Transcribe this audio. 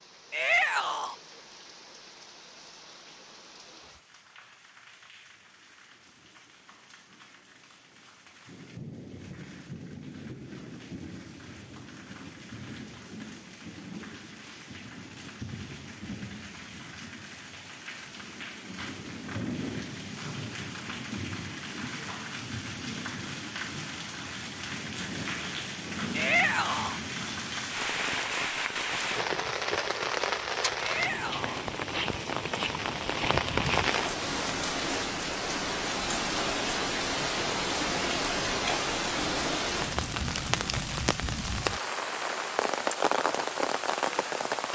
Yeah. Yeah. Yeah.